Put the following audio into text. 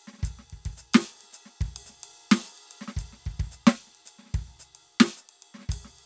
(no speech)